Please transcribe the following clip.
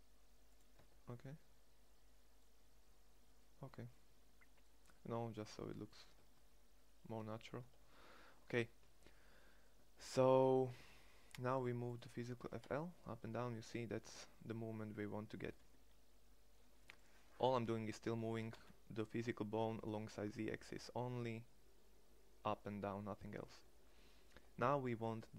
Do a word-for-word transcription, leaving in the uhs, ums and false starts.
Okay. Okay. No, just so it looks more natural. Okay. So now we move the physical F L up and down. You see that's the movement we want to get. All I'm doing is still moving the physical bone alongside Z-axis, only up and down, nothing else. Now we want